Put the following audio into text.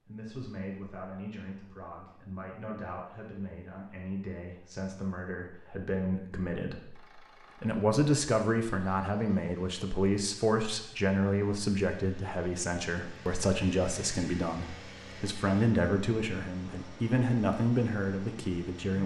And this was made without any journey to Prague, and might no doubt have been made on any day since the murder had been committed. And it was a discovery for not having made which the police force generally was subjected to heavy censure, where such injustice can be done. His friend endeavored to assure him that even had nothing been heard of the key that Jerry